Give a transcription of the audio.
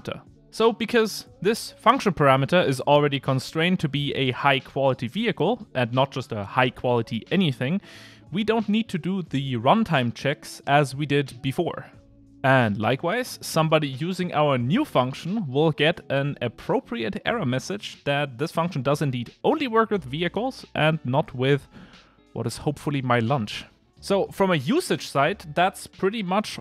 So because this function parameter is already constrained to be a high quality vehicle and not just a high quality anything, we don't need to do the runtime checks as we did before. And likewise, somebody using our new function will get an appropriate error message that this function does indeed only work with vehicles and not with what is hopefully my lunch. So from a usage side, that's pretty much